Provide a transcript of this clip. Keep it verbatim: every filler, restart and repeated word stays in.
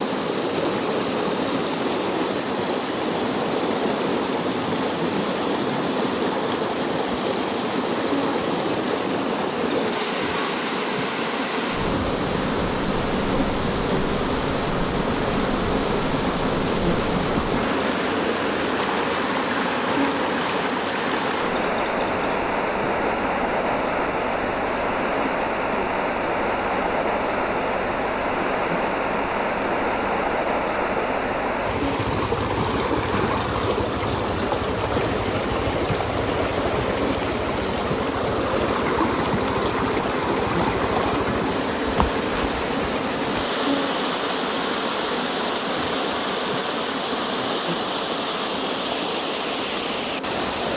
(no speech)